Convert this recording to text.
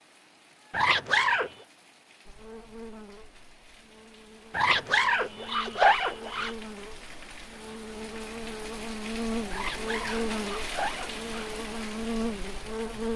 (no speech)